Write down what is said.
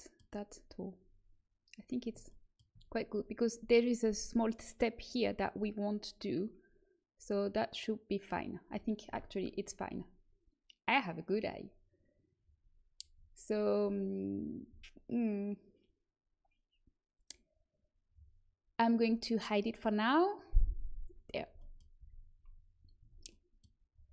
that tool. I think it's quite good because there is a small step here that we won't do, so that should be fine. I think actually it's fine. I have a good eye. So I'm going to hide it for now. There.